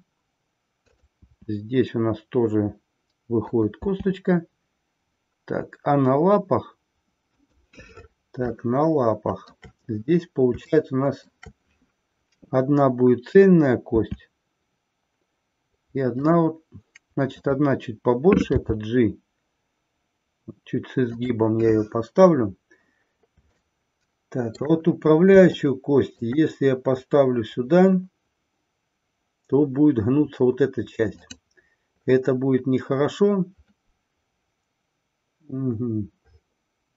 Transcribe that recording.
Здесь у нас тоже выходит косточка. Так, а на лапах, здесь получается у нас одна будет цельная кость. И одна вот, значит, одна чуть побольше, это G. Чуть с изгибом я ее поставлю. Так, а вот управляющую кость, если я поставлю сюда, то будет гнуться вот эта часть. Это будет нехорошо.